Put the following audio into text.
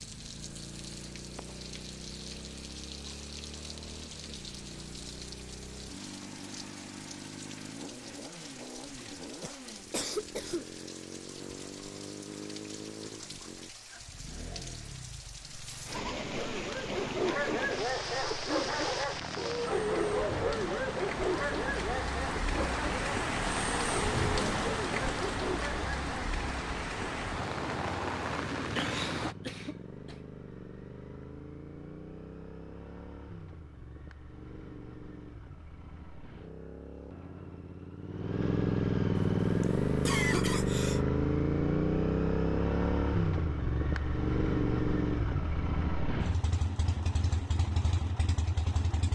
(no speech)